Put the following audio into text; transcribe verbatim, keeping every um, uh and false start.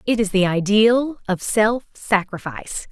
It is the ideal of self-sacrifice.